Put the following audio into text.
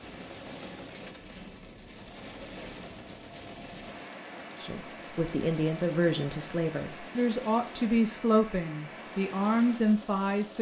with the Indians' aversion to slavery. Shoulders ought to be sloping, the arms and thighs